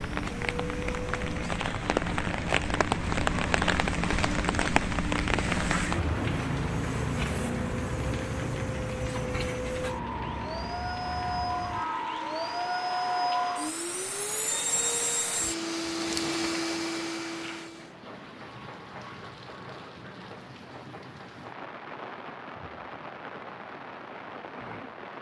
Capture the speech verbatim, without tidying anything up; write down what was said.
(no speech)